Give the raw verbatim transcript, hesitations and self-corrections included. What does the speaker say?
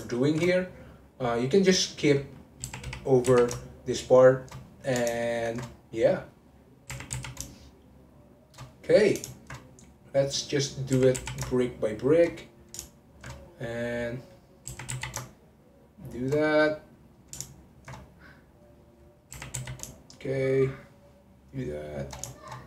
doing here. Uh, you can just skip over this part, and yeah. Okay, let's just do it brick by brick and do that. Okay, do that.